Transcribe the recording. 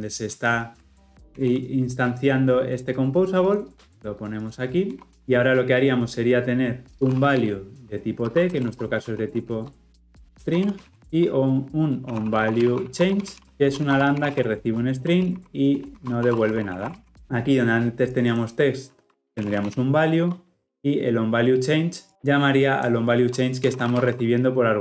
se está instanciando este composable, lo ponemos aquí y ahora lo que haríamos sería tener un value de tipo t, que en nuestro caso es de tipo string, y un onValueChange, que es una lambda que recibe un string y no devuelve nada. Aquí donde antes teníamos text tendríamos un value y el onValueChange llamaría al onValueChange que estamos recibiendo por